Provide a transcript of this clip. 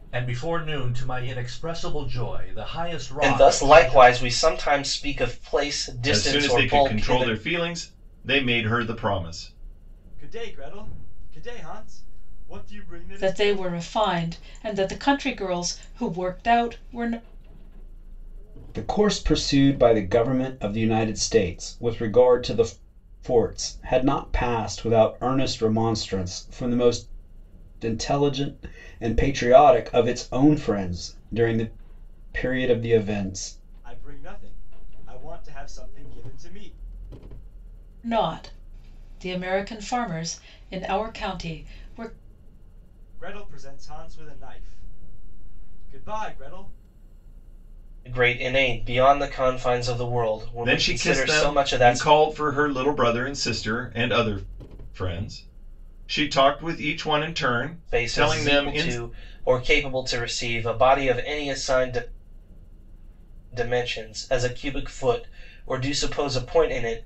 And before noon, to my inexpressible joy, the highest rock... And thus likewise we sometimes speak of place, distance, or bulk. As soon as they could control their feelings, they made her the promise. Good day, Gretel. Good day, Hans. What do you bring me? That they were refined, and that the country girls who worked out were... The course pursued by the government of the United States with regard to the forts had not passed without earnest remonstrance from the most intelligent and patriotic of its own friends during the period of the events. I bring nothing. I want to have something given to me. Not. The American farmers in our county were... Gretel presents Hans with a knife. Goodbye, Gretel. Great innate beyond the confines of the world, when then we she consider kissed them so much of that and called for her little brother and sister and other friends. She talked with each one in turn, telling them to or capable to receive a body of any assigned dimensions as a cubic foot, or do suppose a point in it